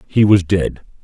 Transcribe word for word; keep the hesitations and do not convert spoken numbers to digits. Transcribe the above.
He was dead.